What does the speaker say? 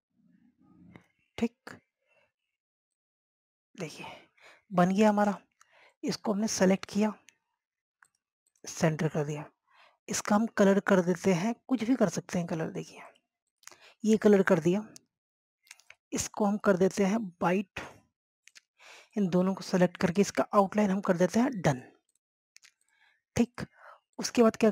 ठीक, देखिए बन गया हमारा। इसको हमने सेलेक्ट किया, सेंटर कर दिया। इसका हम कलर कर देते हैं, कुछ भी कर सकते हैं कलर। देखिए ये कलर कर दिया, इसको हम कर देते हैं वाइट। इन दोनों को सेलेक्ट करके इसका आउटलाइन हम कर देते हैं डन। ठीक, उसके बाद क्या